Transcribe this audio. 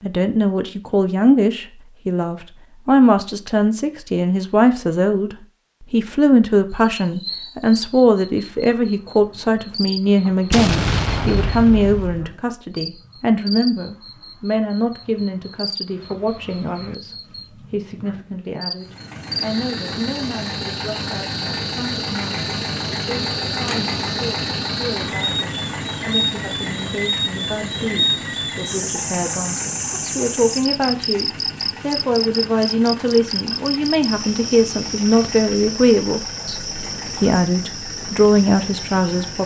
"I don't know what you call youngish," he laughed. "My master's turned 60, and his wife's as old." He flew into a passion, and swore that if ever he caught sight of me near him again, he would hand me over into custody. "And remember, men are not given into custody for watching others," he significantly added. I know that no man could have brought out my excited mind with those profound thoughts still about him unless he had been engaged in the bad deed, was Richard Hare's answer. "We are talking about you. Therefore I would advise you not to listen, or you may happen to hear something not very agreeable," he added, drawing out his trousers pocket.